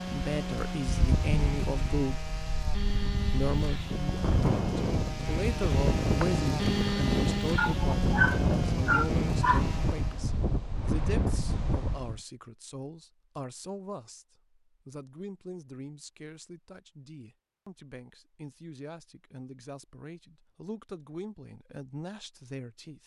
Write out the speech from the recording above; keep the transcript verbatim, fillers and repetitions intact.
Better is the enemy of good. Normal to be attacked. Later on, Wesley and restored the body as a rolling stone papacy. The depths of our secret souls are so vast that Gwynplaine's dreams scarcely touched Dee. Montebanks, enthusiastic and exasperated, looked at Gwynplaine and gnashed their teeth.